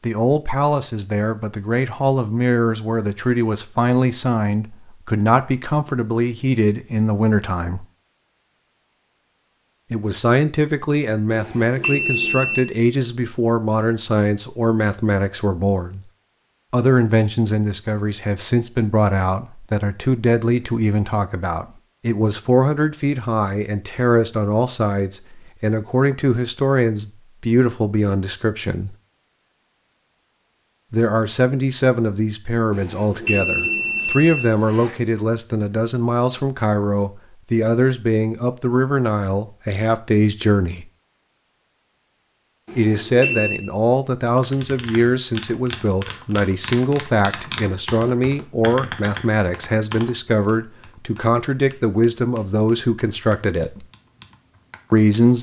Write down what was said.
The old palace is there, but the great hall of mirrors where the treaty was finally signed could not be comfortably heated in the wintertime. It was scientifically and mathematically constructed ages before modern science or mathematics were born. Other inventions and discoveries have since been brought out that are too deadly to even talk about. It was 400 feet high and terraced on all sides, and according to historians, beautiful beyond description. There are 77 of these pyramids altogether. 3 of them are located less than a dozen miles from Cairo, the others being up the River Nile, a half-day's journey. It is said that in all the thousands of years since it was built, not a single fact in astronomy or mathematics has been discovered to contradict the wisdom of those who constructed it. Reasons